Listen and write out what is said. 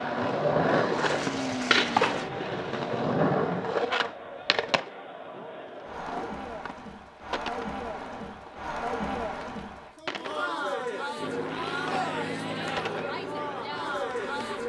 (no speech)